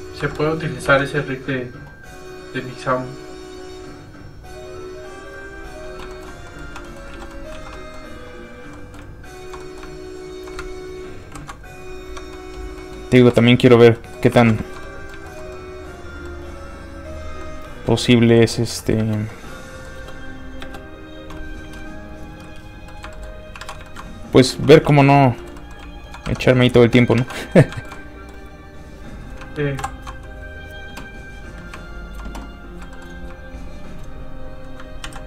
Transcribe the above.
se puede utilizar ese rig de Mixamo. Digo, también quiero ver qué tan posible es pues ver cómo no echarme ahí todo el tiempo, ¿no? Sí.